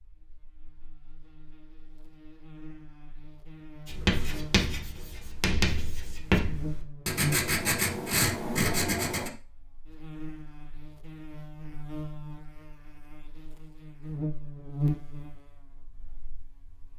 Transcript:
(no speech)